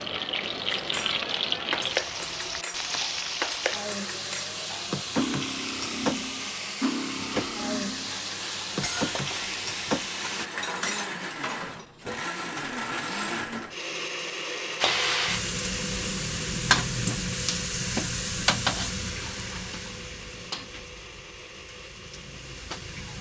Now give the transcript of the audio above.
(no speech)